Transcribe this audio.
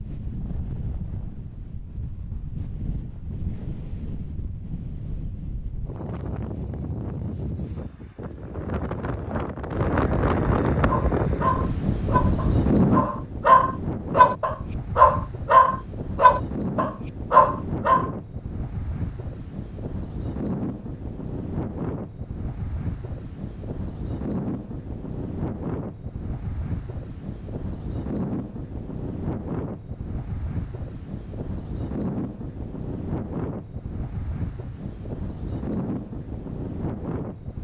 (no speech)